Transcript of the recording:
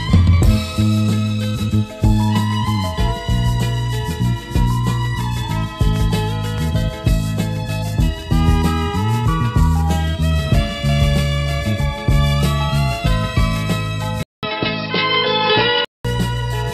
(no speech)